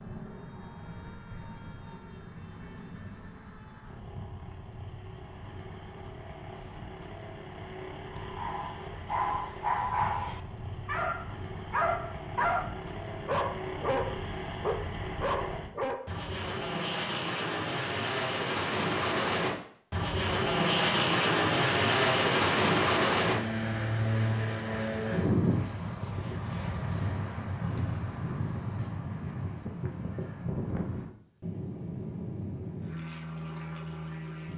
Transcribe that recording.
(no speech)